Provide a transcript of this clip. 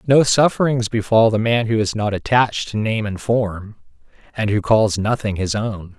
No sufferings befall the man who is not attached to name and form, and who calls nothing his own.